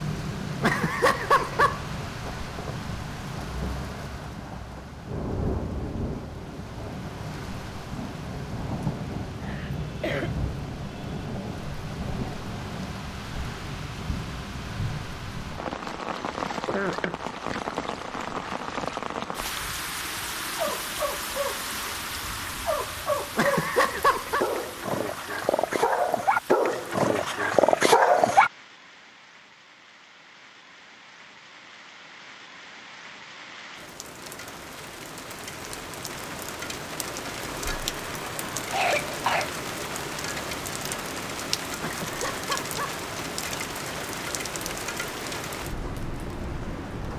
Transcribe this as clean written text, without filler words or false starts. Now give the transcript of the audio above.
(no speech)